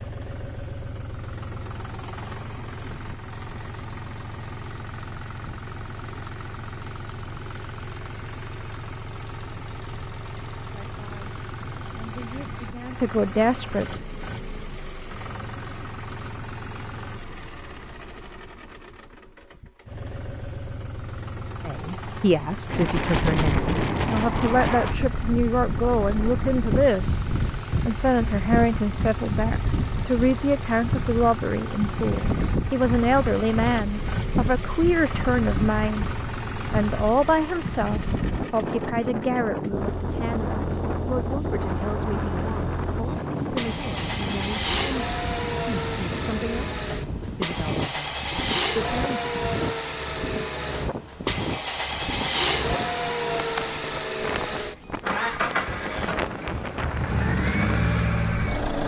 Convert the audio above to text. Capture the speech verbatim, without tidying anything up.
And the youth began to grow desperate. He asked as he took her hand. "You'll have to let that trip to New York go and look into this." And Senator Harrington settled back to read the account of the robbery in full. He was an elderly man, of a queer turn of mind, and all by himself occupied a garret room of the tenement. "Lord Wolverton tells me he wants the whole piece in his head before he signs it. Hmm. Something else?" Isabel went on. "The Townsends."